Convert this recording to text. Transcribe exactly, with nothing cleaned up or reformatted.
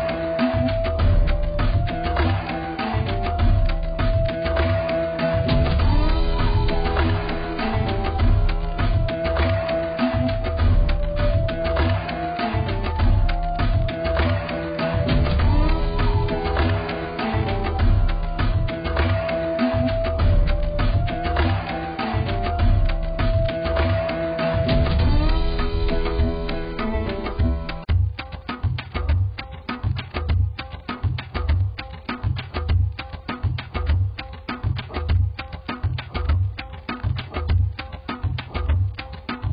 (no speech)